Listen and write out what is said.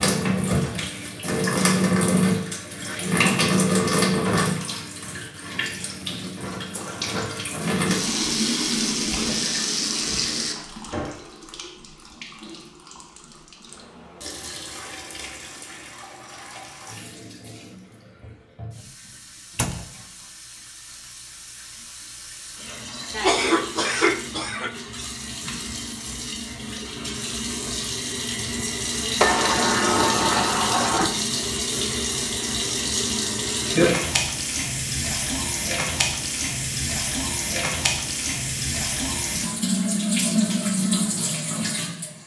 Good.